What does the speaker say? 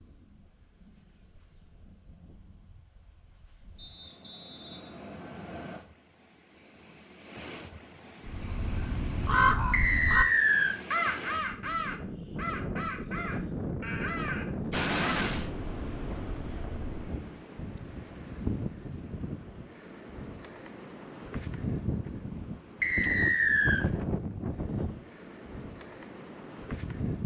(no speech)